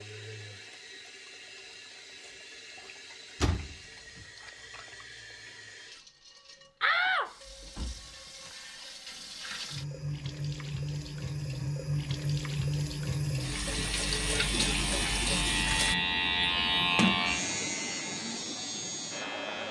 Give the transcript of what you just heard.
(no speech)